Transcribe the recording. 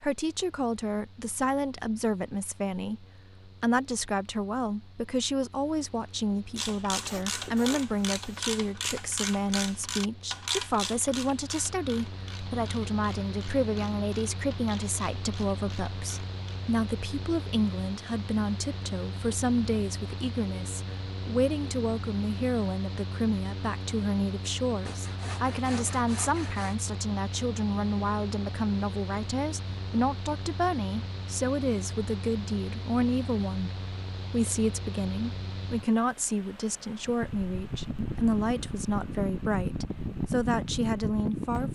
Her teacher called her the silent, observant Miss Fanny, and that described her well, because she was always watching the people about her and remembering their peculiar tricks of manner and speech. Your father said he wanted to study, but I told him I didn't approve of young ladies creeping onto sight to pull over books. Now the people of England had been on tiptoe for some days with eagerness, waiting to welcome the heroine of the Crimea back to her native shores. I can understand some parents letting their children run wild and become novel writers, but not Dr. Burney. So it is with a good deed or an evil one. We see its beginning. We cannot see what distant shore it may reach, and the light was not very bright, so that she had to lean far